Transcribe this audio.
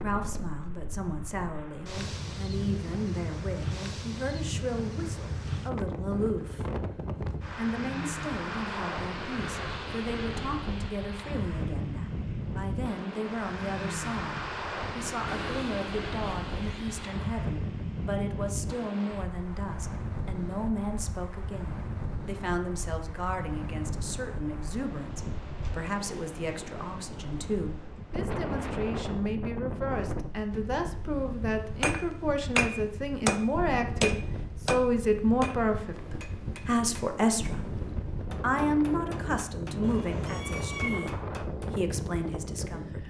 Ralph smiled, but somewhat sourly, and even therewith he heard a shrill whistle, a little aloof. And the men stayed and held their peace, for they were talking together freely again now. By then they were on the other side. He saw a glimmer of the dawn in the eastern heaven, but it was still more than dusk, and no man spoke again. They found themselves guarding against a certain exuberance. Perhaps it was the extra oxygen, too. This demonstration may be reversed, and thus prove that in proportion as a thing is more active, so is it more perfect. As for Estra, I am not accustomed to moving at such speed. He explained his discomfort.